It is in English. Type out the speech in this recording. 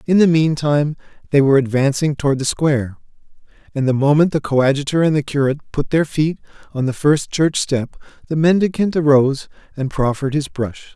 In the meantime, they were advancing toward the square, and the moment the coadjutor and the curate put their feet on the first church step, the mendicant arose and proffered his brush.